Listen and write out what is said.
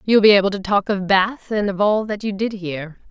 You'll be able to talk of Bath and of all that you did here.